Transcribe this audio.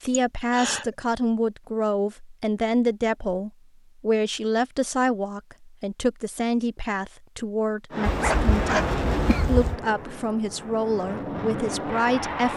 Thea passed the cottonwood grove and then the depot, where she left the sidewalk and took the sandy path toward Mexican Town. Looked up from his roller with his bright